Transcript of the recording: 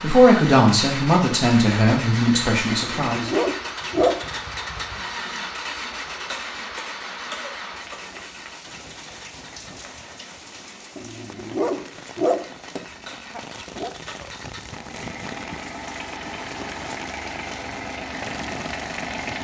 Before I could answer, her mother turned to her with an expression of surprise.